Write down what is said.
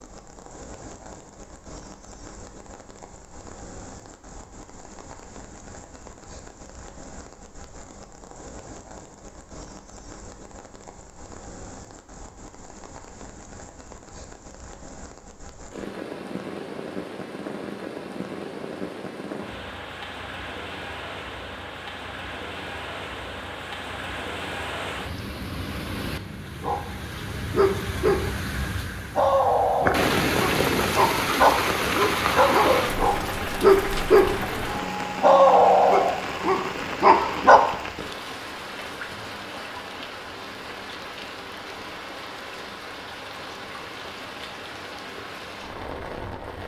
(no speech)